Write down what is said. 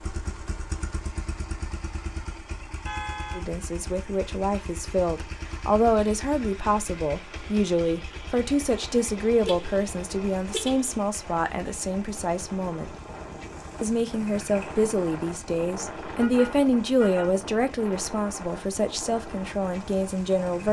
With which life is filled, although it is hardly possible, usually, for two such disagreeable persons to be on the same small spot at the same precise moment, is making herself busily these days, and the offending Julia was directly responsible for such self-control and gains in general virtue.